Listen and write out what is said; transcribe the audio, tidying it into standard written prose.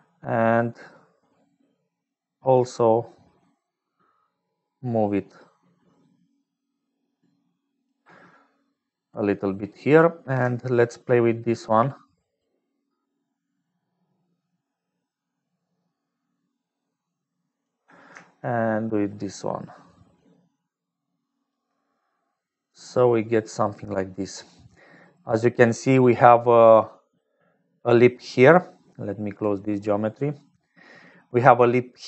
and also move it a little bit here, and let's play with this one. And with this one. So we get something like this. As you can see, we have a lip here. Let me close this geometry. We have a lip